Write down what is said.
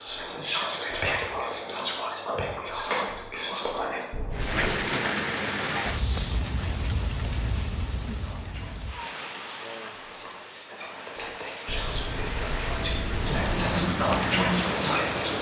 (no speech)